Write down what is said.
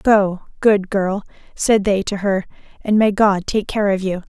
"Go, good girl," said they to her, "and may God take care of you."